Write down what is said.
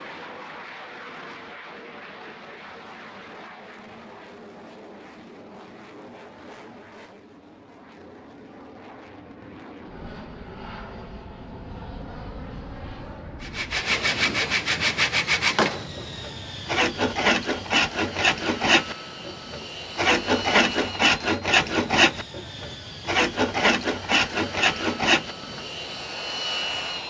(no speech)